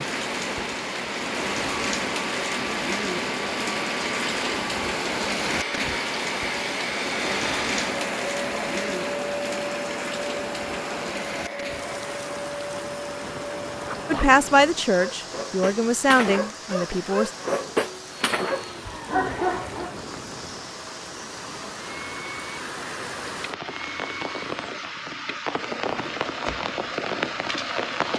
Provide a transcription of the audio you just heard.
We passed by the church. The organ was sounding, and the people were...